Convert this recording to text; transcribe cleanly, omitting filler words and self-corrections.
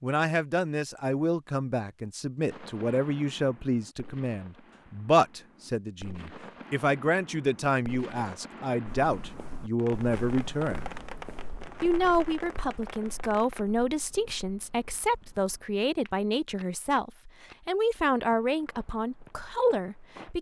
When I have done this, I will come back and submit to whatever you shall please to command. But, said the genie, if I grant you the time you ask, I doubt you will never return. You know we Republicans go for no distinctions except those created by nature herself, and we found our rank upon color,